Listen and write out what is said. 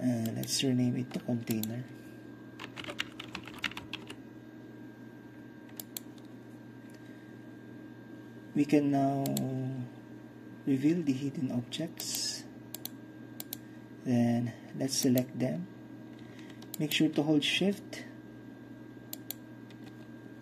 Let's rename it to container. We can now reveal the hidden objects. Then let's select them. Make sure to hold Shift